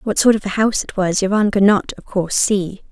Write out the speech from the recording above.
what sort of a house it was Ivanka could not, of course, see.